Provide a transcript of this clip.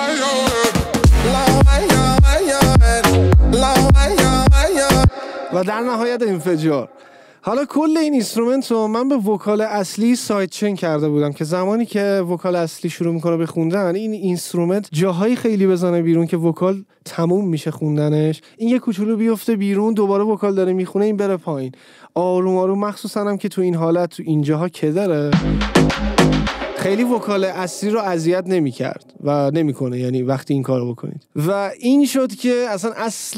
و در نهایت انفجار. حالا کل این اینسترومنت رو من به وکال اصلی سایت چین کرده بودم که زمانی که وکال اصلی شروع میکنه به خوندن، این اینسترومنت جاهایی خیلی بزنه بیرون که وکال تموم میشه خوندنش، این یه کوچولو بیفته بیرون، دوباره وکال داره میخونه، این بره پایین آروم آروم، مخصوصا هم که تو این حالت تو اینجاها که داره خیلی وکال اصلی رو اذیت نمیکرد و نمیکنه، یعنی وقتی این کارو بکنید. و این شد که اصلا